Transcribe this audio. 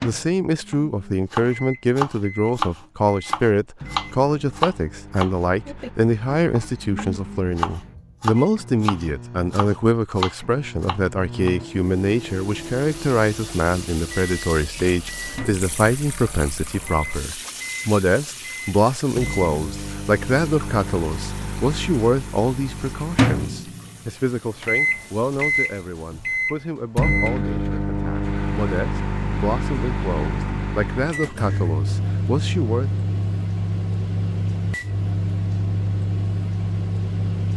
The same is true of the encouragement given to the growth of college spirit, college athletics, and the like in the higher institutions of learning. The most immediate and unequivocal expression of that archaic human nature which characterizes man in the predatory stage is the fighting propensity proper. Modest, blossom enclosed, like that of Catullus, was she worth all these precautions? His physical strength, well known to everyone, put him above all danger of attack. Modest, blossom enclosed, like that of Catullus, was she worth